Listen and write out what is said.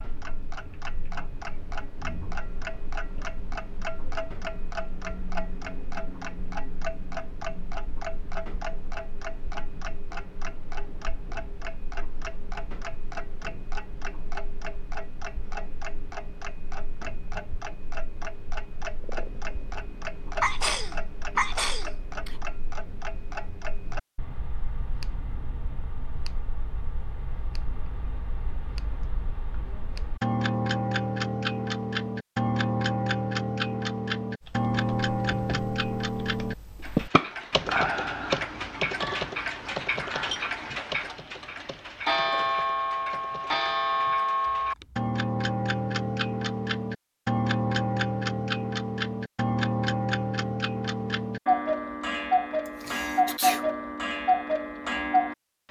(no speech)